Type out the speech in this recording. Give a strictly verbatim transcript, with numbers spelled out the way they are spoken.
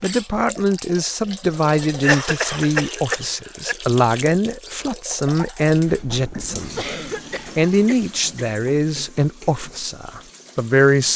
The department is subdivided into three offices, Lagan, Flotsam, and Jetsam, and in each there is an officer. A very